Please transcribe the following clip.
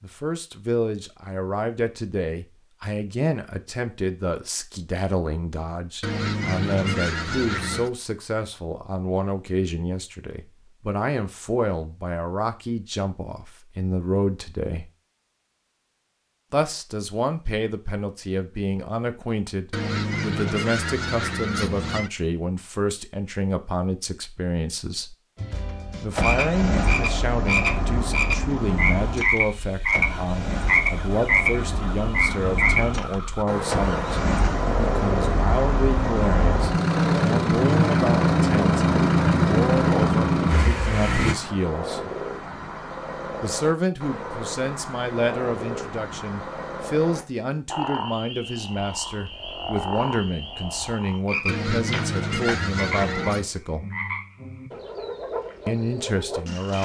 The first village I arrived at today, I again attempted the skedaddling dodge on them that proved so successful on one occasion yesterday. But I am foiled by a rocky jump-off in the road today. Thus does one pay the penalty of being unacquainted with the domestic customs of a country when first entering upon its experiences. The firing and the shouting produce a truly magical effect upon a bloodthirsty youngster of 10 or 12 summers, who becomes wildly hilarious, now rolling about the tent and rolling over and kicking up his heels. The servant who presents my letter of introduction fills the untutored mind of his master with wonderment concerning what the peasants have told him about the bicycle. An interesting arousal.